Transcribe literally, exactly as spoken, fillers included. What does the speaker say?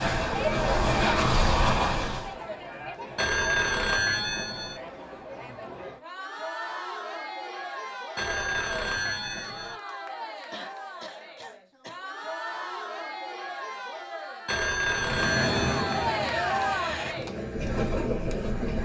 (no speech)